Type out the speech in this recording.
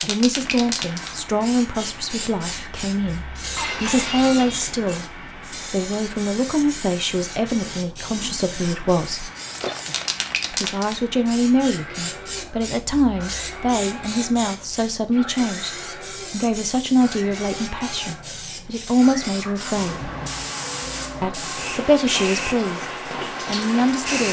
When Mrs. Thornton, strong and prosperous with life, came in, Mrs. Hale lay still, although from the look on her face she was evidently conscious of who it was. His eyes were generally merry-looking, but at times they and his mouth so suddenly changed and gave her such an idea of latent passion that it almost made her afraid. But the better she was pleased, and he understood